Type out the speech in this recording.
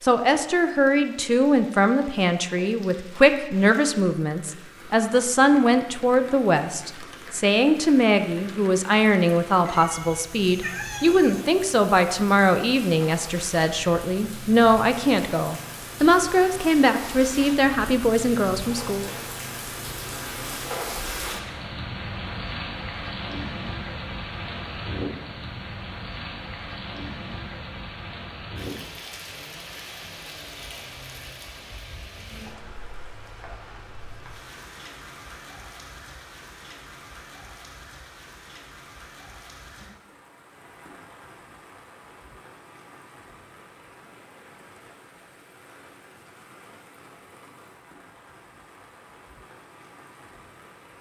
So Esther hurried to and from the pantry with quick, nervous movements as the sun went toward the west, saying to Maggie, who was ironing with all possible speed, "You wouldn't think so by tomorrow evening," Esther said shortly. "No, I can't go." The Musgroves came back to receive their happy boys and girls from school.